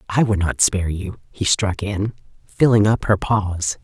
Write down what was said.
"I would not spare you," he struck in, filling up her pause.